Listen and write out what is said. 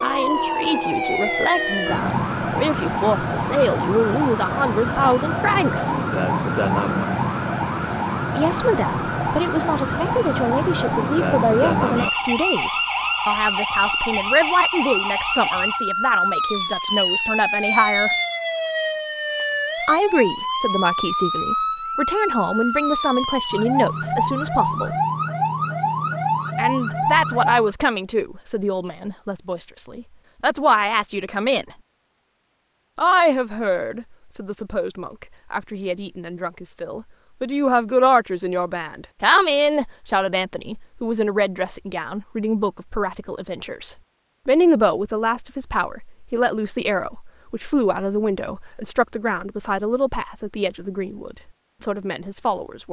I entreat you to reflect, madame, for if you force the sale, you will lose 100,000 francs. Yes, madame, but it was not expected that your ladyship would leave for Barrière for the next few days. I'll have this house painted red, white, and blue next summer and see if that'll make his Dutch nose turn up any higher. I agree, said the Marquise eagerly. Return home and bring the sum in question in notes as soon as possible. And that's what I was coming to, said the old man, less boisterously. That's why I asked you to come in. I have heard, said the supposed monk, after he had eaten and drunk his fill, that you have good archers in your band. Come in, shouted Anthony, who was in a red dressing gown, reading a book of piratical adventures. Bending the bow with the last of his power, he let loose the arrow, which flew out of the window and struck the ground beside a little path at the edge of the greenwood. What sort of men his followers were.